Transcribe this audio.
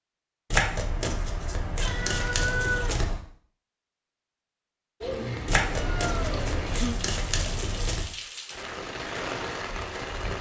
(no speech)